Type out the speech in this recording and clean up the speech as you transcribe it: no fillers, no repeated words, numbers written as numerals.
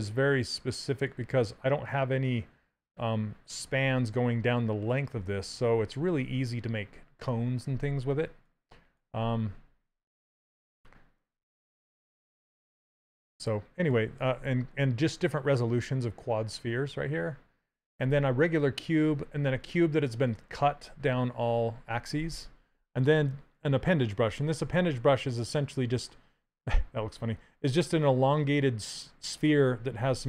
is very specific because I don't have any spans going down the length of this, so it's really easy to make cones and things with it. So anyway, and just different resolutions of quad spheres right here. And then a regular cube, and then a cube that has been cut down all axes. And then an appendage brush. And this appendage brush is essentially just, that looks funny, is just an elongated sphere that has some